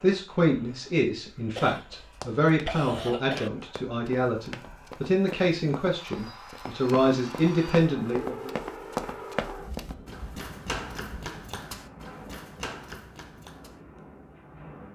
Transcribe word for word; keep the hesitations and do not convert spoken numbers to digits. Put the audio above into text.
This quaintness is, in fact, a very powerful adjunct to ideality, but in the case in question, it arises independently